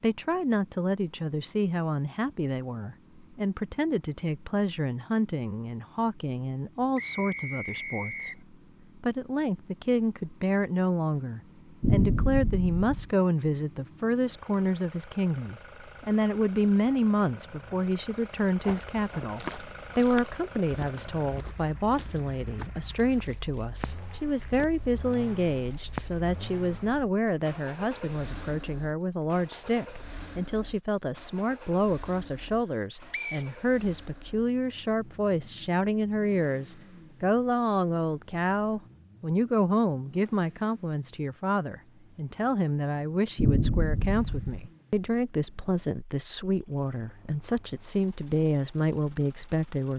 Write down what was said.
They tried not to let each other see how unhappy they were, and pretended to take pleasure in hunting and hawking and all sorts of other sports. But at length the king could bear it no longer, and declared that he must go and visit the furthest corners of his kingdom, and that it would be many months before he should return to his capital. They were accompanied, I was told, by a Boston lady, a stranger to us. She was very busily engaged, so that she was not aware that her husband was approaching her with a large stick, until she felt a smart blow across her shoulders, and heard his peculiar sharp voice shouting in her ears, "Go long, old cow. When you go home, give my compliments to your father, and tell him that I wish he would square accounts with me." They drank this pleasant, this sweet water, and such it seemed to be as might well be expected were